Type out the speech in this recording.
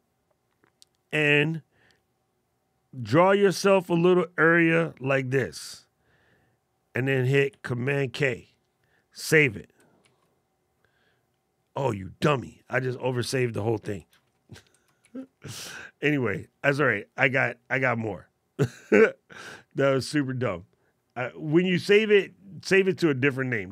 and draw yourself a little area like this. And then hit Command K. Save it. Oh, you dummy. I just oversaved the whole thing. Anyway, that's all right. I got more. That was super dumb. When you save it to a different name.